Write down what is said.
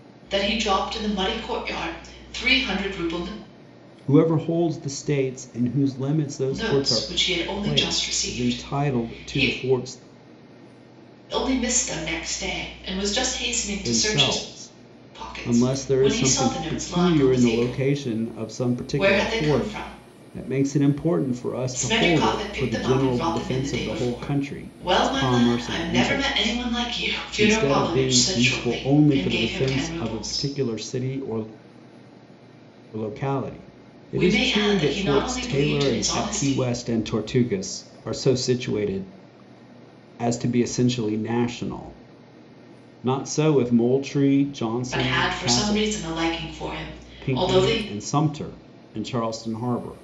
that he dropped in the muddy courtyard 300 ruble. Whoever holds the states in whose limits those forts are which he had only just received is entitled to the forts. Only missed them next day and was just hastening to search his pockets unless there is something peculiar in the location of some particular fort that makes it important for us to hold it for the general defense of the whole country. Well, my lad, I've never met anyone like you. Instead of being useful only for the defense of a particular city or locality. It is true that Forts Taylor and at Key West and Tortugas are so situated as to be essentially national. Not so with Moultrie, Johnson, but had for some reason a liking for him, Pinckney, and Sumter in Charleston Harbor.